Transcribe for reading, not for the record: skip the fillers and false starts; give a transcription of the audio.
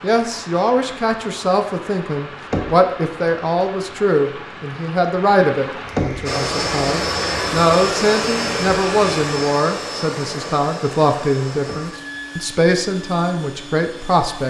Yes, you always catch yourself with thinking, what if they all was true, and he had the right of it, answered Mrs. Todd. No, Santy never was in the war, said Mrs. Todd with lofty indifference. In space and time, which great prospect